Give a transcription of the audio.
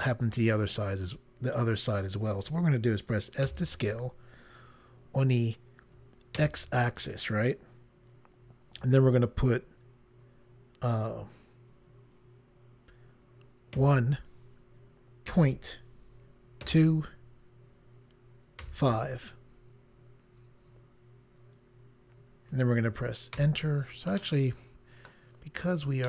happen to the other side as well. So what we're going to do is press S to scale on the X-axis, right? And then we're going to put 1.25. And then we're going to press enter. So actually, because we